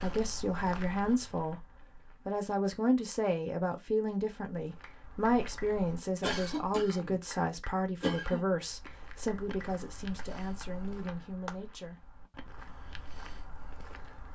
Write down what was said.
I guess you'll have your hands full. But as I was going to say about feeling differently, my experience is that there's always a good-sized party for the perverse, simply because it seems to answer a need in human nature.